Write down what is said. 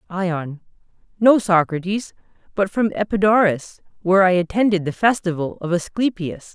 Ion: No, Socrates, but from Epidaurus, where I attended the festival of Asclepius.